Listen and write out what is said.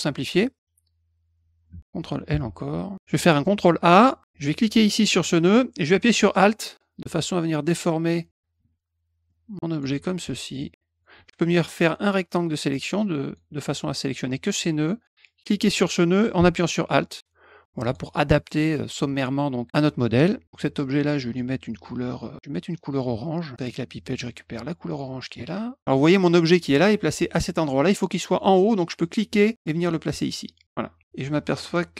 simplifier. CTRL L encore. Je vais faire un CTRL A, je vais cliquer ici sur ce nœud, et je vais appuyer sur Alt, de façon à venir déformer mon objet comme ceci. Je peux venir faire un rectangle de sélection, de façon à sélectionner que ces nœuds. Cliquez sur ce nœud en appuyant sur Alt. Voilà, pour adapter sommairement donc, à notre modèle. Donc, cet objet-là, je vais lui mettre une couleur, orange. Avec la pipette, je récupère la couleur orange qui est là. Alors, vous voyez, mon objet qui est là est placé à cet endroit-là. Il faut qu'il soit en haut, donc je peux cliquer et venir le placer ici. Voilà. Et je m'aperçois